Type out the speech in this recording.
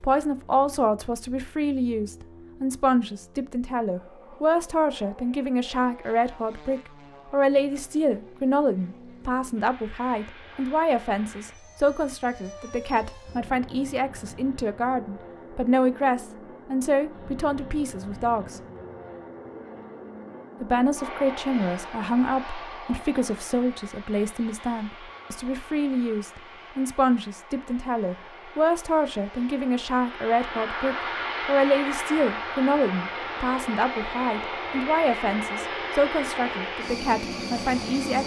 Poison of all sorts was to be freely used, and sponges dipped in tallow. Worse torture than giving a shark a red-hot brick, or a lady steel crinoline fastened up with hide, and wire fences so constructed that the cat might find easy access into a garden, but no egress, and so be torn to pieces with dogs. The banners of great generals are hung up, and figures of soldiers are placed in the stand, was to be freely used, and sponges dipped in tallow. Worse torture than giving a shark a red-hot brick, or a lady steel crinoline fastened up with hide, and wire fences so constructed that the cat might find easy access